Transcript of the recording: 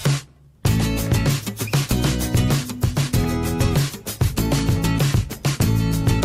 (no speech)